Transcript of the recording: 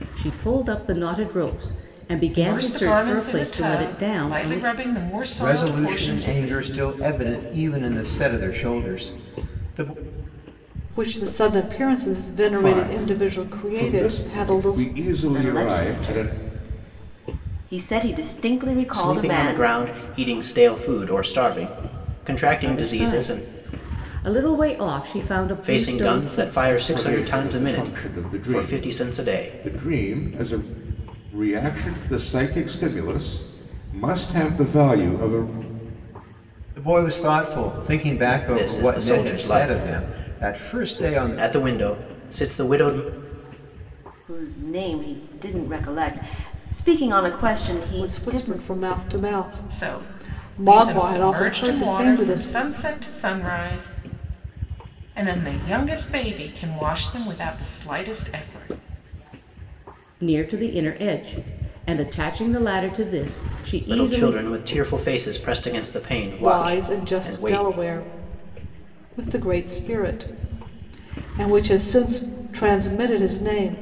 She pulled up the knotted ropes and began to search for a place to let it down. Lightly rubbing the more soiled resolution and anger still evident even in the set of their shoulders. Which the sudden appearance of this venerated individual created had a little... We easily arrived at an... He said he distinctly recalled a man... Sleeping on the ground, eating stale food, or starving. Contracting diseases and... A little way off, she found a facing guns that fire 600 times a minute for 50 cents a day. The dream, as a reaction to the psychic stimulus, must have the value of a... The boy was thoughtful, thinking back over what Ned had said of him. That first day on... At the window sits the widowed... Whose name he didn't recollect. Speaking on a question he whispered from mouth to mouth. So, Magua had often heard the water from sunset to sunrise, and then the youngest baby can wash them without the slightest effort. Near to the inner edge, and attaching the ladder to this, she little easily... children with tearful faces pressed against the pane watch wise and just and Delaware, with the Great Spirit, and which has since transmitted his name.